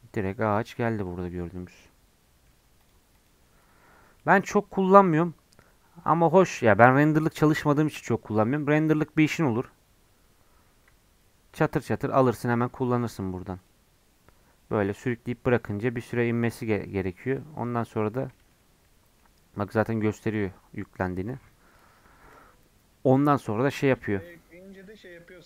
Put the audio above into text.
Direkt ağaç geldi burada gördüğümüz. Ben çok kullanmıyorum. Ama hoş ya, ben renderlık çalışmadığım için çok kullanmıyorum. Renderlık bir işin olur. Çatır çatır alırsın, hemen kullanırsın buradan. Böyle sürükleyip bırakınca bir süre inmesi gerekiyor. Ondan sonra da bak zaten gösteriyor yüklendiğini. Ondan sonra da şey yapıyor. İnce de şey yapıyor